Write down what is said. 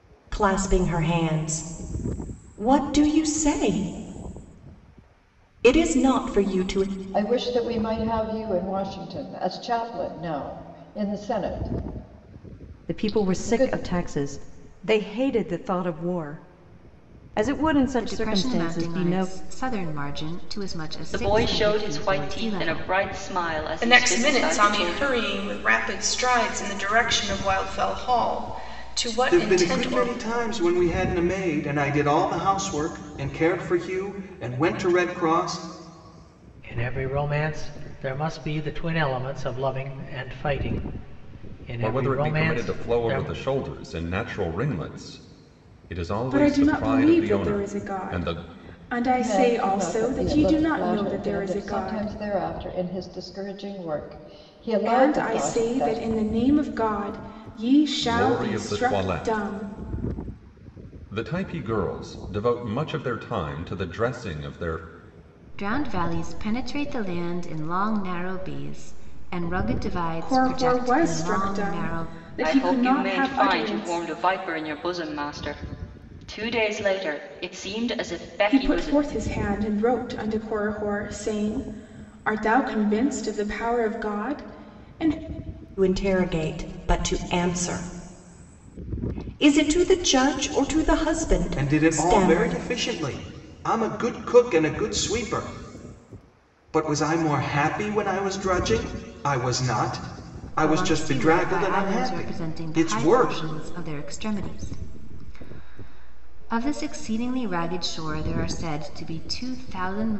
clasping her hands. "What do you say? It is not for you to..." "I wish that we might have you in Washington as chaplain now, in the Senate." The people were sick of taxes. They hated the thought of war. As it would in such circumstances be no southern margin to as much as... The boy showed his white teeth in a bright smile as the next minute saw me hurrying with rapid strides in the direction of Wildfell Hall. To what intent? There've been a good many times when we hadn't a maid, and I did all the housework, and cared for Hugh, and went to Red Cross. In every romance, there must be the twin elements of loving and fighting. Or whether it be permitted to flow over the shoulders in natural ringlets. It is always the pride of the owner, and I say also that you do not know that there is a God. Sometimes thereafter, in his discouraging work, he allowed. And I say that in the name of God, ye shall be struck dumb. The Typee girls devote much of their time to the dressing of their... Drowned valleys penetrate the land in long, narrow bays, and rugged divides project in long, narrow... I hope you made fine to warm the viper in your bosom, master. 2 days later, it seemed as if Becky was... He put forth his hand and wrote unto Korihor, saying, "Art thou convinced of the power of God?" And to interrogate, but to answer. Is it to the judge or to the husband? And did it all very efficiently. I'm a good cook and a good sweeper. But was I more happy when I was drudging? I was not. I was just bedraggled and unhappy. It's work. Of their extremities. Of this exceedingly ragged shore there are said to be 2,000